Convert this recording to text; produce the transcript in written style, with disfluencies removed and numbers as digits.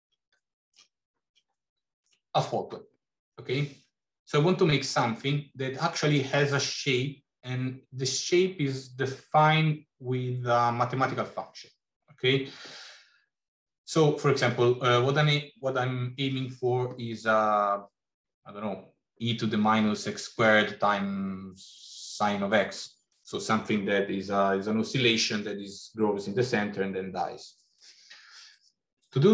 a photo, okay? So I want to make something that actually has a shape, and the shape is defined with a mathematical function, okay? So for example, what I'm aiming for is, I don't know, e to the minus x squared times sine of x. So something that is an oscillation that grows in the center and then dies.